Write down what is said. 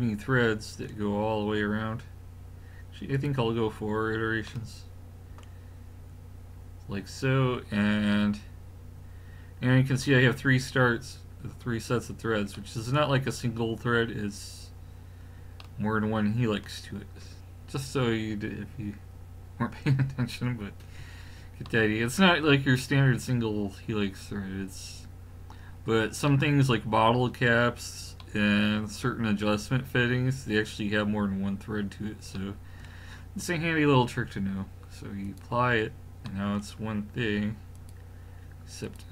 threads that go all the way around. Actually, I think I'll go 4 iterations like so, and you can see I have 3 starts, 3 sets of threads, which is not like a single thread, it's more than one helix to it. Just so you did, if you weren't paying attention, but get the idea. It's not like your standard single helix thread. But some things like bottle caps and certain adjustment fittings, they actually have more than one thread to it. So it's a handy little trick to know. So you apply it, and now it's one thing, except